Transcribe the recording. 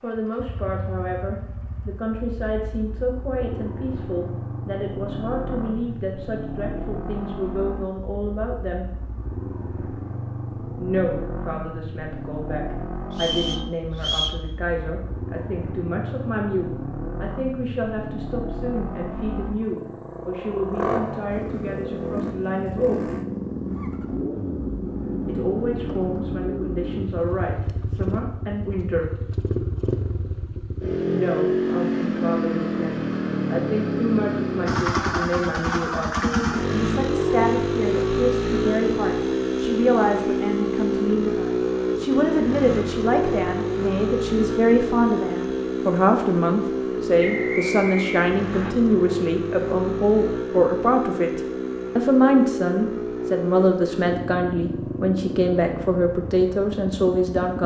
For the most part, however, the countryside seemed so quiet and peaceful that it was hard to believe that such dreadful things were going on all about them. "No," Father De Smet called back. "I didn't name her after the Kaiser. I think too much of my mule. I think we shall have to stop soon and feed the mule, or she will be too tired to get us across the line at all." It always falls when the conditions are right, summer and winter. "No," answered Father De Smet. "I think too much of my kids to name my mule after." With a sudden stab of fear that pierced her very heart, she realized what Anne had come to mean to her. She would have admitted that she liked Anne, nay, that she was very fond of Anne. For half the month, say, the sun is shining continuously upon the whole or a part of it. "Never mind, son," said Mother De Smet kindly, when she came back for her potatoes and saw his downcast